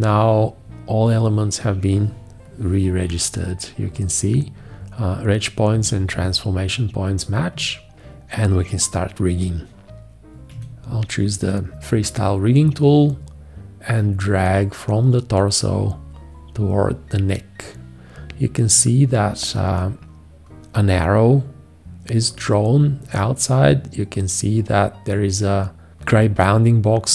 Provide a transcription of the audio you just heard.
Now all elements have been re-registered. You can see reg points and transformation points match, and we can start rigging. I'll choose the freestyle rigging tool and drag from the torso toward the neck. You can see that an arrow is drawn outside. You can see that there is a gray bounding box